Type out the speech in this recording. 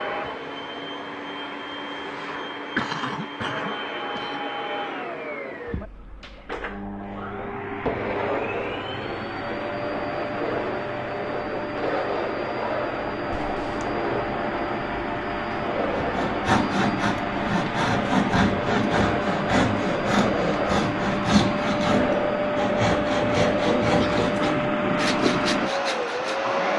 (no speech)